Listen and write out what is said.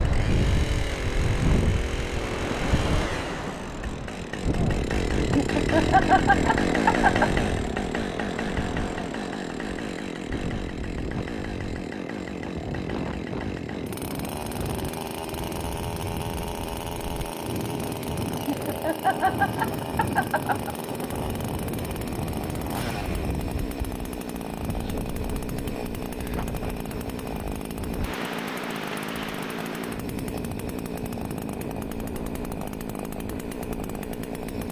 (no speech)